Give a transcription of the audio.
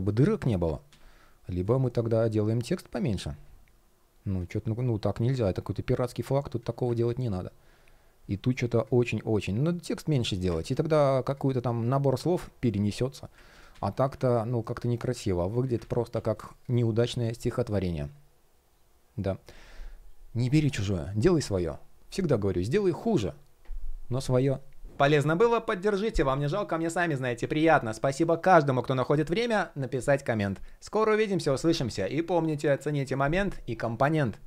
дырок не было. Либо мы тогда делаем текст поменьше. Ну, что-то, ну, так нельзя. Это какой-то пиратский флаг, тут такого делать не надо. И тут что-то очень-очень. Ну, текст меньше сделать. И тогда какой-то там набор слов перенесется. А так-то, ну, как-то некрасиво. Выглядит просто как неудачное стихотворение. Да. Не бери чужое, делай свое. Всегда говорю, сделай хуже, но свое. Полезно было, поддержите, вам не жалко, мне сами знаете, приятно. Спасибо каждому, кто находит время написать коммент. Скоро увидимся, услышимся. И помните, оцените момент и компонент.